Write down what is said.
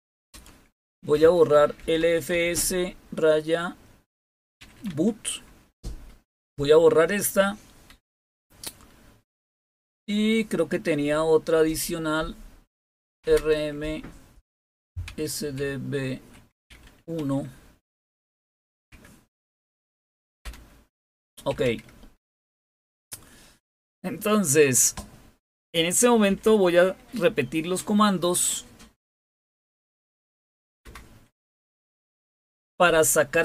Voy a borrar LFS raya boot. Voy a borrar esta. Y creo que tenía otra adicional. RM SDB1. Ok. Entonces, en este momento voy a repetir los comandos para sacar